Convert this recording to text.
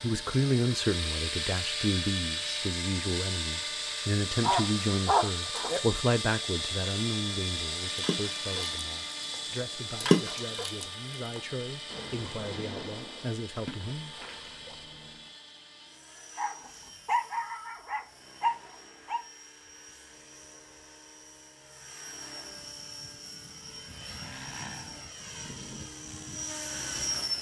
He was clearly uncertain whether to dash through these, his usual enemies, in an attempt to rejoin the herd, or fly backward to that unknown danger which had first startled them all. Dressed about with red ribbons, I trow? Inquired the outlaw, as if helping him.